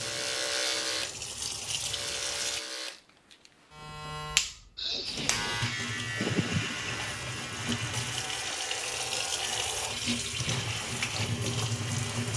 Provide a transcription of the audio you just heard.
(no speech)